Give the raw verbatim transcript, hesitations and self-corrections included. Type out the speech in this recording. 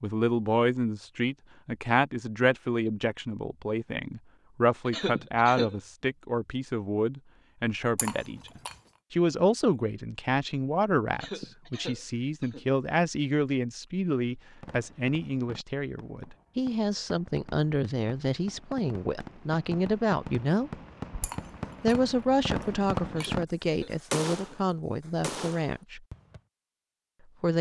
With little boys in the street, a cat is a dreadfully objectionable plaything, roughly cut out of a stick or piece of wood and sharpened at each end. He was also great in catching water rats, which he seized and killed as eagerly and speedily as any English terrier would. He has something under there that he's playing with, knocking it about, you know? There was a rush of photographers for the gate as the little convoy left the ranch.